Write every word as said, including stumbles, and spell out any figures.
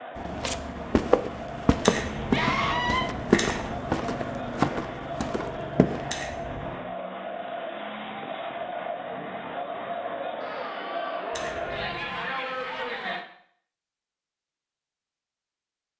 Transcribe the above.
(no speech)